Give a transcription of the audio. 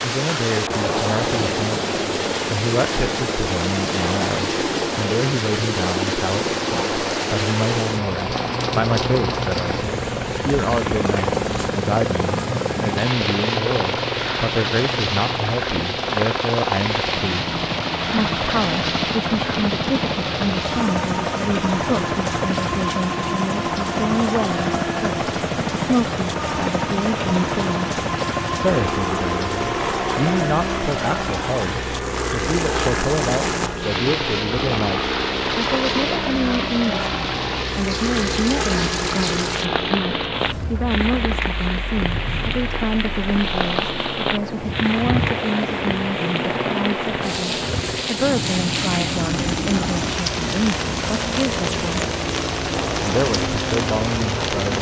Within a day or two, Tamarkin came up, and he let tip his pavilion in the meadow, and there he laid him down on a pallet of straw, that he might have no rest. By my faith, said Arthur, here are good knights, as I believe, as any be in the world, but their grace is not to help you, therefore I am displeased. Most Powers, which we find it difficult to understand by reading a book which has a vision of the most going away as it first, mostly by the feeling and feeling. Sir, said the Baron, you need not pull back so hard. To see what shall pull about, shall do it with little might. As there was never anyone in this, and as Mary never entered the garden except at night, he ran no risk of being seen. Every time that the wind blows, it blows with its mournful wings of wind and the clouds of heaven. The birds in them fly down to the individual children, but it is that way. And there was the still balling in his brother,